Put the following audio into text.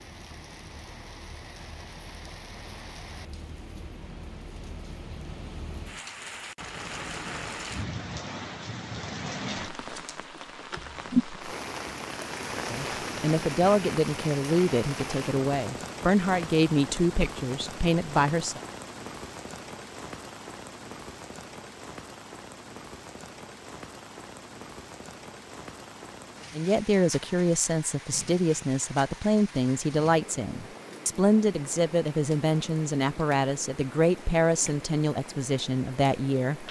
And if a delegate didn't care to leave it, he could take it away. Bernhardt gave me 2 pictures, painted by herself. And yet there is a curious sense of fastidiousness about the plain things he delights in. Splendid exhibit of his inventions and apparatus at the great Paris Centennial Exposition of that year